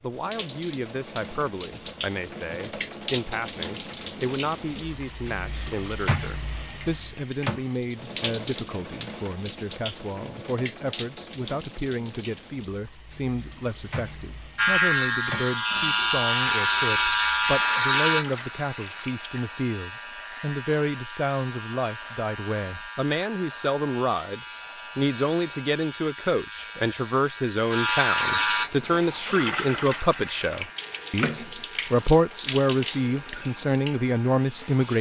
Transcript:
The wild beauty of this hyperbole, I may say, in passing, it would not be easy to match in literature. This evidently made a difficulty for Mr. Caswall, for his efforts, without appearing to get feebler, seemed less effective. Not only did the birds cease song or chirp, but the lowing of the cattle ceased in the fields, and the varied sounds of life died away. A man who seldom rides needs only to get into a coach and traverse his own town to turn the street into a puppet show. Reports were received concerning the enormous immigration